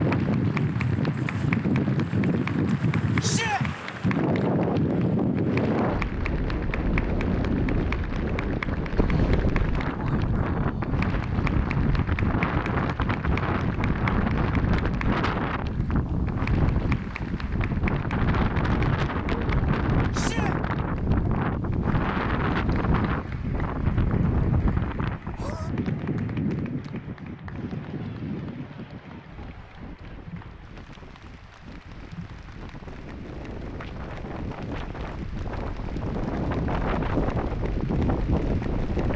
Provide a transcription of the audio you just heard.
(no speech)